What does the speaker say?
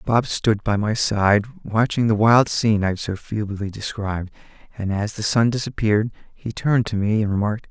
Bob stood by my side, watching the wild scene I've so feebly described, and as the sun disappeared, he turned to me and remarked,